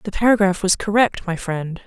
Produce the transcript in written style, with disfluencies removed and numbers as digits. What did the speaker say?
The paragraph was correct, my friend.